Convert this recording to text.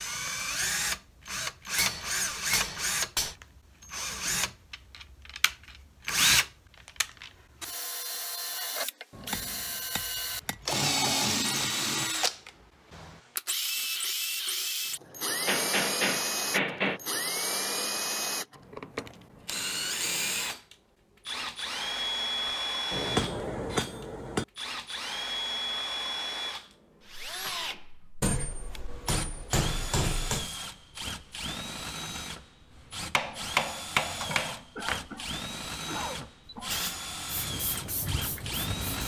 (no speech)